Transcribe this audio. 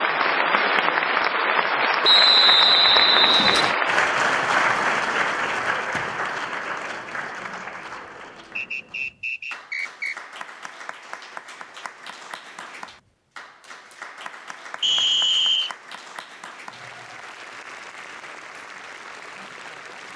(no speech)